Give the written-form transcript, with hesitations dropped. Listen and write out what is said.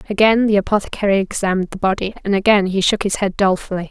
Again the apothecary examined the body, and again he shook his head dolefully.